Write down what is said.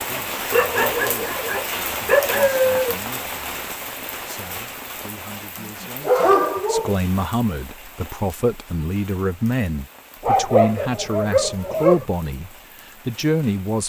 Explained Muhammad, the prophet and leader of men. Between Hatteras and Clawbonny, the journey was